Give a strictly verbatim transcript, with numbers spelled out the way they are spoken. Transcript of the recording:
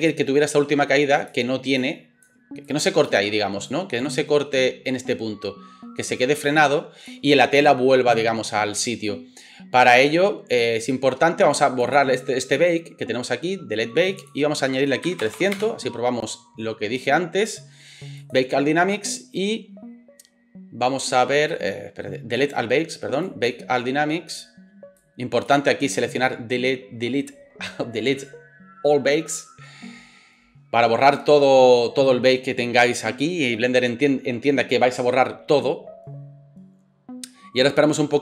que tuviera esa última caída que no tiene, que no se corte ahí, digamos, ¿no? Que no se corte en este punto, que se quede frenado y la tela vuelva, digamos, al sitio. Para ello eh, es importante, vamos a borrar este, este bake que tenemos aquí, delete bake, y vamos a añadirle aquí trescientos, así probamos lo que dije antes, bake all dynamics, y vamos a ver, eh, espérate, delete all bakes, perdón, bake all dynamics, importante aquí seleccionar delete, delete, delete all bakes, para borrar todo, todo el bake que tengáis aquí y Blender entienda que vais a borrar todo. Y ahora esperamos un poco